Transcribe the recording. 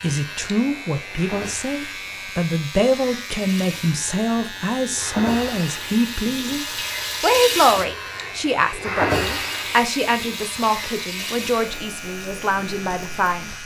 Is it true what people say, that the devil can make himself as small as he pleases? Where's Laurie? She asked abruptly, as she entered the small kitchen where George Eastman was lounging by the fire.